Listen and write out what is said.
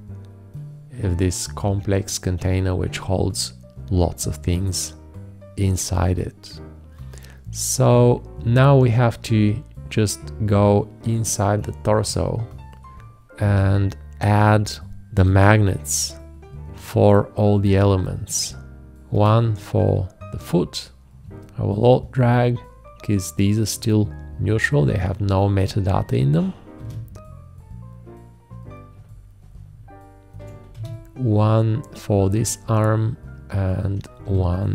of this complex container which holds lots of things inside it. So now we have to just go inside the torso and add the magnets for all the elements. One for the foot. I will alt drag because these are still neutral, they have no metadata in them. One for this arm and one